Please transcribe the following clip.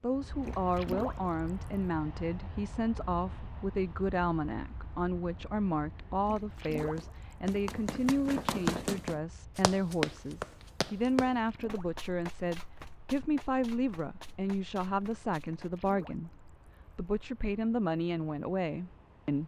Those who are well armed and mounted he sends off with a good almanac, on which are marked all the fairs, and they continually change their dress and their horses. He then ran after the butcher and said, "Give me 5 livres, and you shall have the sack into the bargain." The butcher paid him the money and went away.